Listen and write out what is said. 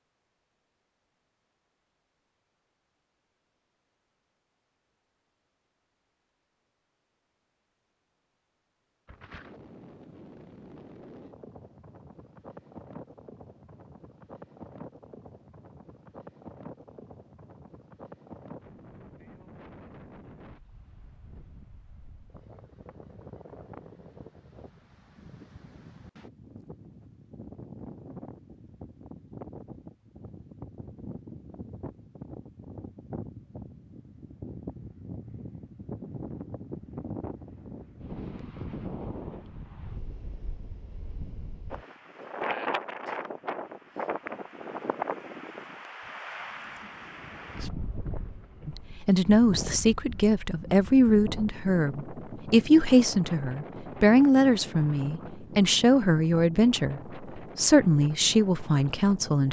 And knows the sacred gift of every root and herb. If you hasten to her, bearing letters from me, and show her your adventure, certainly she will find counsel and